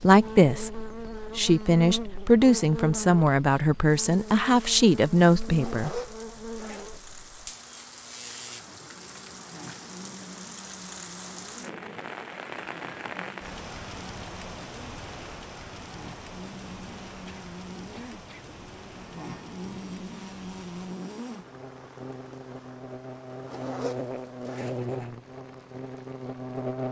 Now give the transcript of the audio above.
Like this," she finished, producing from somewhere about her person a half sheet of notepaper.